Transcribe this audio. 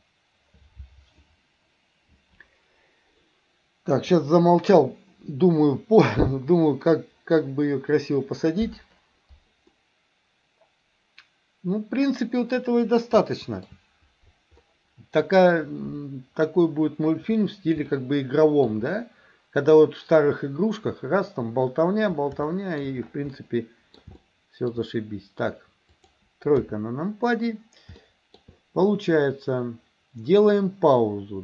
Так, сейчас замолчал. Думаю, как бы ее красиво посадить. Ну, в принципе, вот этого и достаточно. Такой будет мультфильм в стиле как бы игровом, да? Когда вот в старых игрушках раз там болтовня, и в принципе все зашибись. Так, 3 на нампаде. Получается, делаем паузу.